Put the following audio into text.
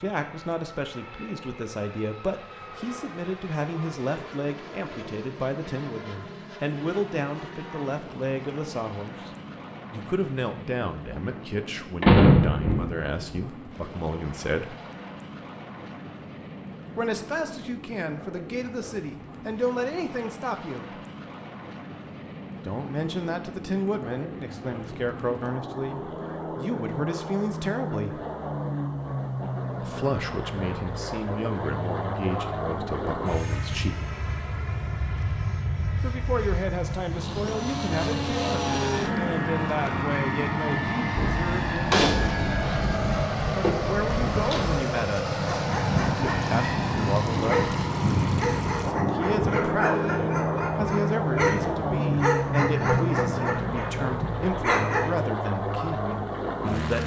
Jack was not especially pleased with this idea, but he submitted to having his left leg amputated by the Tin Woodman, and whittled down to fit the left leg of the Sawhorse. "You could have knelt down, damn it, Kitch, when you were dying," Mother asked you, Buck Mulligan said. "Run as fast as you can for the gate of the city, and don't let anything stop you." "Don't mention that to the Tin Woodman," exclaimed the Scarecrow earnestly. "You would hurt his feelings terribly." A flush which made him seem younger and more engaging rose to Buck Mulligan's cheek. "But before your head has time to spoil, you can have it cured, and in that way it may be preserved in the... But where were you going when you met us?" Tip asked Mr. Wogglebug. "He is a proud man, as he has every reason to be, and it pleases him to be termed Emperor rather than King." "You bet